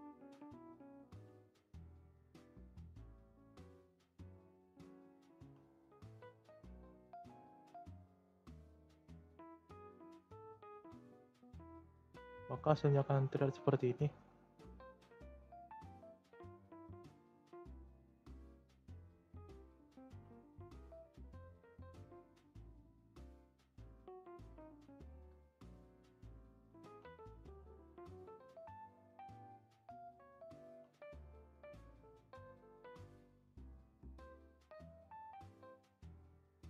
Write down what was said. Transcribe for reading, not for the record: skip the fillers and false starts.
Maka hasilnya akan terlihat seperti ini.